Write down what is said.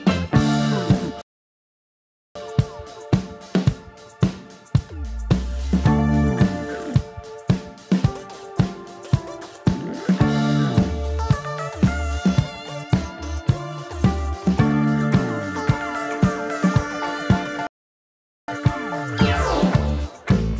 (no speech)